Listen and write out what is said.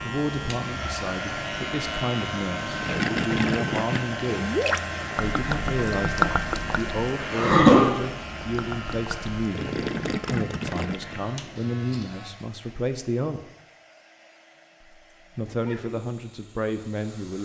The War Department decided that this kind of nurse would do more harm than good. They did not realize that the old order would be replaced immediately, and that the time has come when the new nurse must replace the old. Not only for the hundreds of brave men who were